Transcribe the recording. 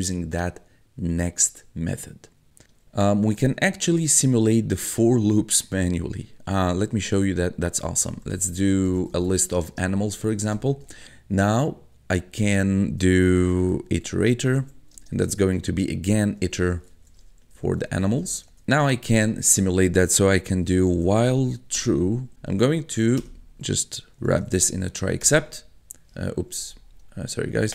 using that next method. We can actually simulate the for loops manually. Let me show you that. That's awesome. Let's do a list of animals, for example. Now I can do iterator, and that's going to be again iter for the animals. Now I can simulate that, so I can do while true. I'm going to just wrap this in a try except. Sorry guys.